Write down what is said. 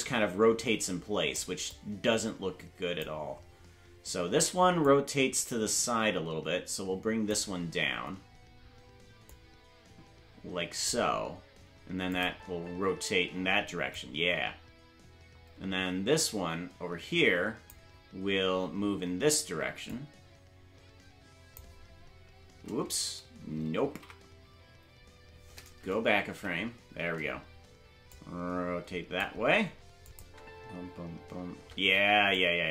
kind of rotates in place, which doesn't look good at all. So this one rotates to the side a little bit, so we'll bring this one down. Like so. And then that will rotate in that direction. Yeah. And then this one over here will move in this direction. Whoops. Nope. Go back a frame. There we go. Rotate that way. Boom, boom, boom. Yeah.